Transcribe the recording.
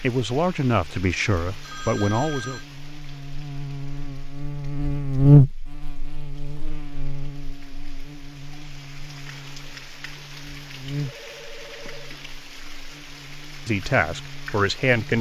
It was large enough to be sure, but when all was over... ...easy task, for his hand